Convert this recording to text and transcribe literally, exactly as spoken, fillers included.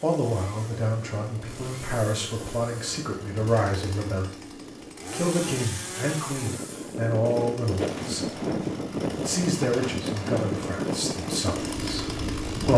All the while, the downtrodden people of Paris were plotting secretly to rise in rebellion, kill the king and queen and all the nobles, seize their riches and govern France themselves.